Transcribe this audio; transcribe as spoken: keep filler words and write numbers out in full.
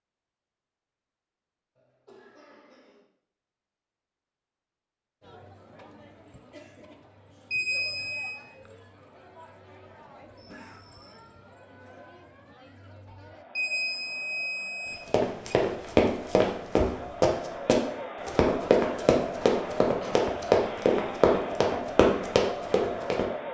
(no speech)